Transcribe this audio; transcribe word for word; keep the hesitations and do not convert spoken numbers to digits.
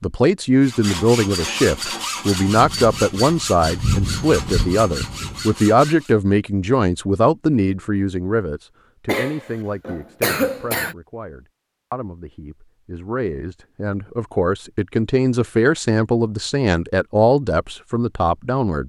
The plates used in the building of a ship will be knocked up at one side and split at the other, with the object of making joints without the need for using rivets to anything like the extent of pressure required. The bottom of the heap is raised, and, of course, it contains a fair sample of the sand at all depths from the top downward.